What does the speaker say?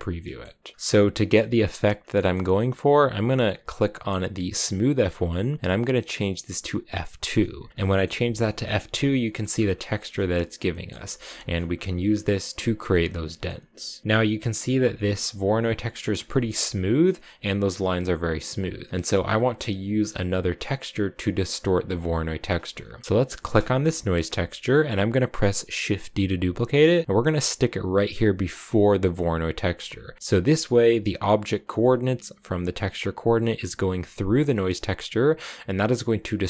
preview it. So to get the effect that I'm going for, I'm gonna click on the smooth F1 and I'm gonna change this to F2. And when I change that to F2, you can see the texture that it's giving us. And we can use this to create those dents. Now you can see that this Voronoi texture is pretty smooth and those lines are very smooth. And so I want to use another texture to distort the Voronoi texture. So let's click on this noise texture and I'm gonna press Shift D to duplicate it. And we're gonna stick it right here before the Voronoi texture. So this way the object coordinates from the texture coordinate is going through the noise texture, and that is going to